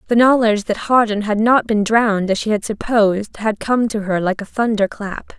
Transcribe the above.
The knowledge that Hajin had not been drowned as she had supposed had come to her like a thunderclap.